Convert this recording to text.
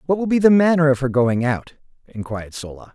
What will be the manner of her going out? Inquired Sola.